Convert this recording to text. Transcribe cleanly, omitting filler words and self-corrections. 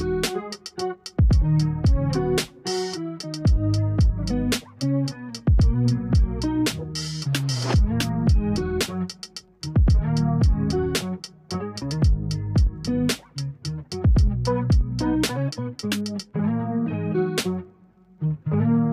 (no speech)